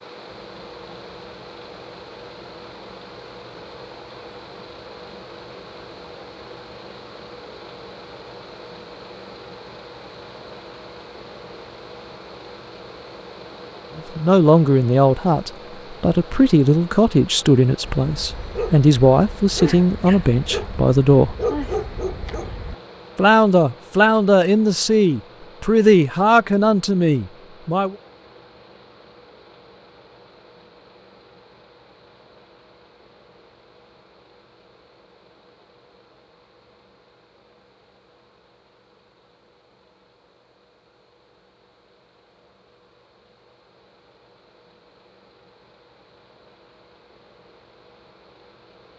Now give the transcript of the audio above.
No longer in the old hut, but a pretty little cottage stood in its place, and his wife was sitting on a bench by the door. "Flounder, flounder in the sea, prithee hearken unto me.